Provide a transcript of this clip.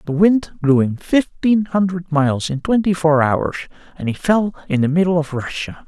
The wind blew him 1,500 miles in 24 hours, and he fell in the middle of Russia.